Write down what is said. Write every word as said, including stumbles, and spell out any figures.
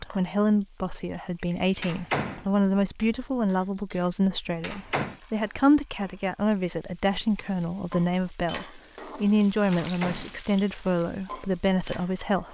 when Helen Bossier had been eighteen, and one of the most beautiful and lovable girls in Australia. There had come to Kattegat on a visit a dashing colonel of the name of Bell, in the enjoyment of a most extended furlough, for the benefit of his health.